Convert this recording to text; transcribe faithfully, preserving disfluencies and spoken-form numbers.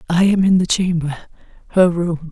I am in the chamber, her room.